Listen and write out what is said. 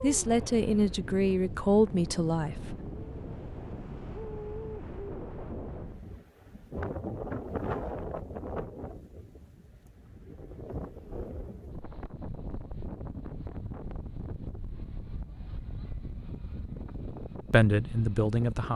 This letter in a degree recalled me to life. Expended in the building of the house.